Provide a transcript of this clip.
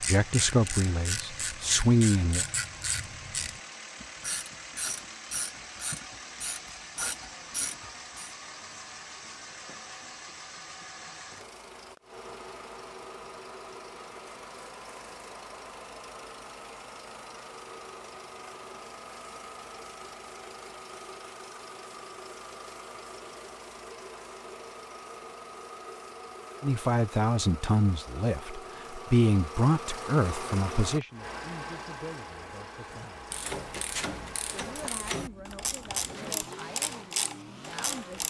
projectoscope relays swinging inward. Tons lift being brought to Earth from a position of invisibility above the planet. So you would have him run over that little tire around this